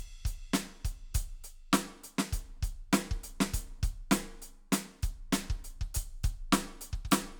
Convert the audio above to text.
(no speech)